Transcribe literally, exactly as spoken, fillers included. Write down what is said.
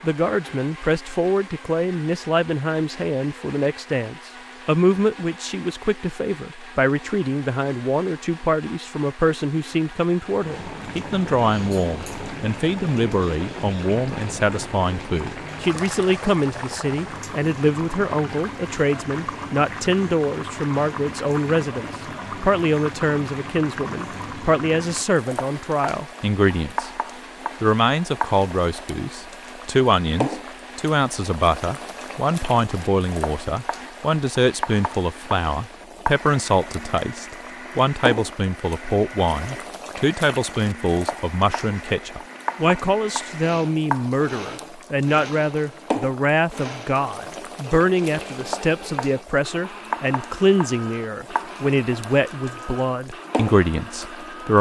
The guardsman pressed forward to claim Miss Liebenheim's hand for the next dance, a movement which she was quick to favor, by retreating behind one or two parties from a person who seemed coming toward her. Keep them dry and warm, and feed them liberally on warm and satisfying food. She had recently come into the city, and had lived with her uncle, a tradesman, not ten doors from Margaret's own residence, partly on the terms of a kinswoman, partly as a servant on trial. Ingredients: the remains of cold roast goose, two onions, two ounces of butter, one pint of boiling water, one dessertspoonful of flour, pepper and salt to taste, one tablespoonful of port wine, two tablespoonfuls of mushroom ketchup. Why callest thou me murderer, and not rather the wrath of God, burning after the steps of the oppressor, and cleansing the earth when it is wet with blood? Ingredients: